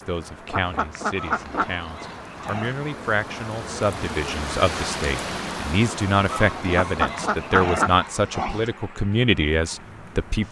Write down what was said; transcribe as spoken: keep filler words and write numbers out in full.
those of counties, cities, and towns, are merely fractional subdivisions of the state, and these do not affect the evidence that there was not such a political community as the people